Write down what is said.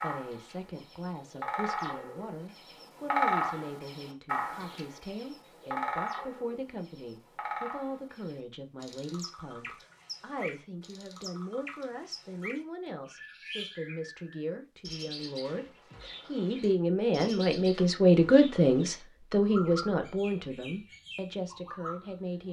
but a second glass of whiskey and water would always enable him to cock his tail and bark before the company with all the courage of my lady's pug. "I think you have done more for us than anyone else," whispered Miss Tregear to the young lord. He, being a man, might make his way to good things, though he was not born to them. A just occurrence had made him